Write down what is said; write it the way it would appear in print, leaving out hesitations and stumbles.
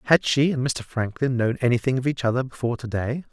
Had she and Mr. Franklin known anything of each other before today?